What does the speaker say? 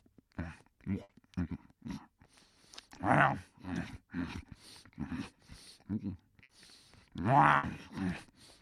(no speech)